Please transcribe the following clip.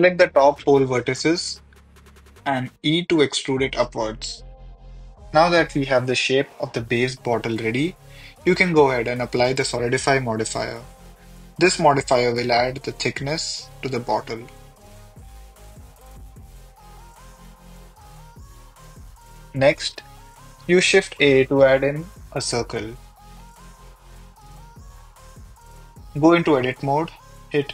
Select the top 4 vertices and E to extrude it upwards. Now that we have the shape of the base bottle ready, you can go ahead and apply the Solidify modifier. This modifier will add the thickness to the bottle. Next, use Shift A to add in a circle. Go into edit mode, hit